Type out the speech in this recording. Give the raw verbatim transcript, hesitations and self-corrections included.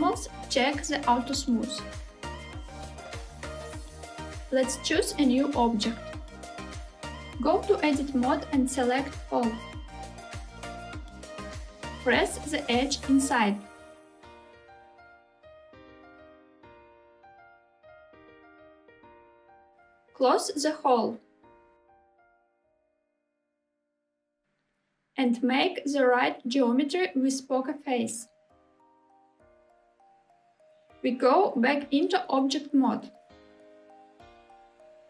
Check the Auto Smooth. Let's choose a new object. Go to Edit Mode and select All. Press the edge inside. Close the hole. And make the right geometry with Poker Face. We go back into Object Mode.